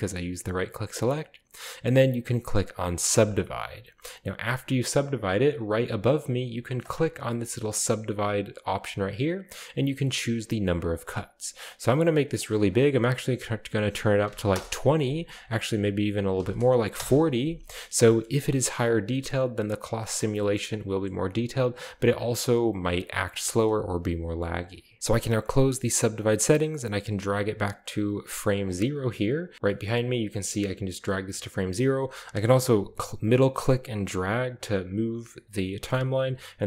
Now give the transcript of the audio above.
because I used the right click select. And then you can click on subdivide. Now, after you subdivide it, right above me, you can click on this little subdivide option right here, and you can choose the number of cuts. So I'm going to make this really big. I'm actually going to turn it up to like 20, actually maybe even a little bit more, like 40. So if it is higher detailed, then the cloth simulation will be more detailed, but it also might act slower or be more laggy. So I can now close the subdivide settings and I can drag it back to frame 0 here. Right behind me, you can see I can just drag this to frame 0. I can also middle click and drag to move the timeline, and